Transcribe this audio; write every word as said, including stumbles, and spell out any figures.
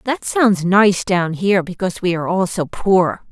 That sounds nice down here because we are all so poor.